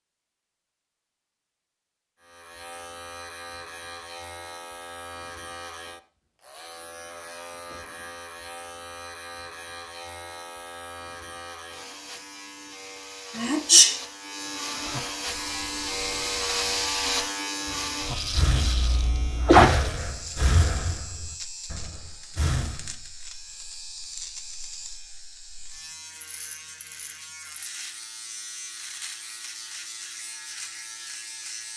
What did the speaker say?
Hatch.